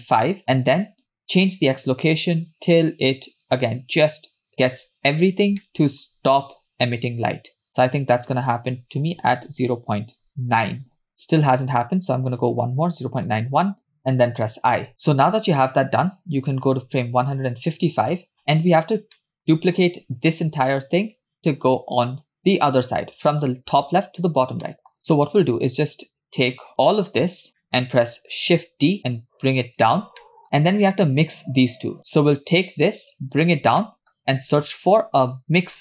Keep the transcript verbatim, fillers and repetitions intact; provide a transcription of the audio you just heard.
five and then change the X location till it again just gets everything to stop emitting light. So I think that's going to happen to me at zero point nine. Still hasn't happened. So I'm going to go one more, zero point nine one, and then press I. So now that you have that done, you can go to frame one hundred fifty-five, and we have to duplicate this entire thing to go on the other side from the top left to the bottom right. So what we'll do is just take all of this and press Shift D and bring it down. And then we have to mix these two. So we'll take this, bring it down, and search for a mix